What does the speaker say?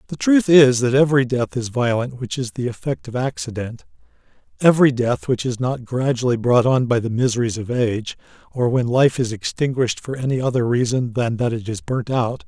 The truth is that every death is violent which is the effect of accident. Every death which is not gradually brought on by the miseries of age, or when life is extinguished for any other reason than that it is burnt out,